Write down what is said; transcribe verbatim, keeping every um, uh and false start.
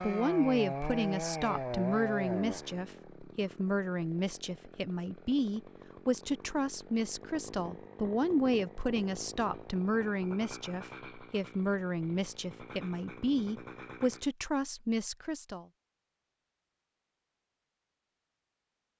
One way of putting a stop to murdering mischief, if murdering mischief it might be, was to trust Miss Cristel. The one way of putting a stop to murdering mischief, if murdering mischief it might be, was to trust Miss Cristel.